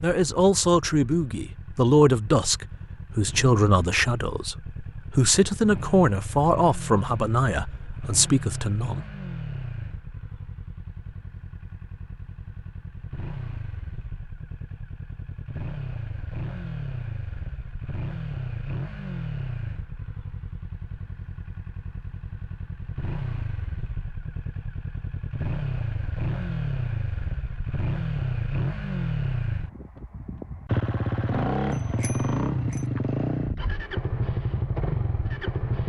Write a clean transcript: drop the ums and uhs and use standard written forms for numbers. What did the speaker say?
There is also Tribugi, the Lord of Dusk, whose children are the Shadows, who sitteth in a corner far off from Habaniah, and speaketh to none.